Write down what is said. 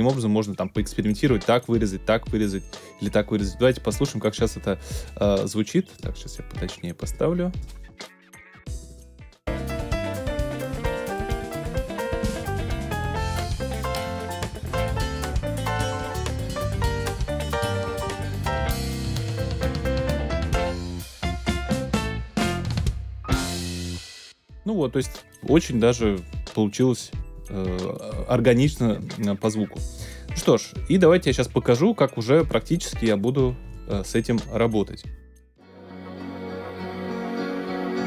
Таким образом можно там поэкспериментировать, так вырезать или так вырезать. Давайте послушаем, как сейчас это звучит. Так, сейчас я поточнее поставлю. Ну вот, то есть очень даже получилось органично по звуку. Что ж, и давайте я сейчас покажу, как уже практически я буду с этим работать.